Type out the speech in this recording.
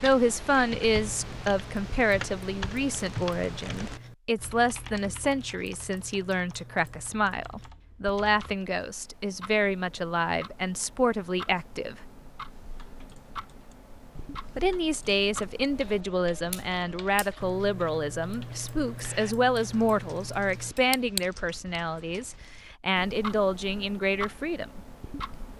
Though his fun is of comparatively recent origin, it's less than a century since he learned to crack a smile. The laughing ghost is very much alive and sportively active. But in these days of individualism and radical liberalism, spooks, as well as mortals, are expanding their personalities and indulging in greater freedom.